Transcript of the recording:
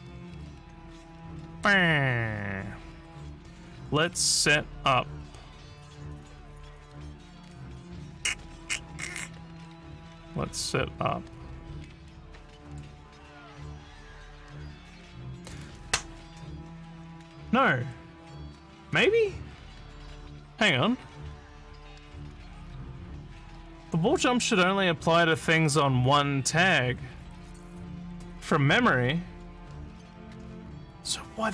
Let's set up. No. Maybe? Hang on. The wall jump should only apply to things on one tag. From memory. So what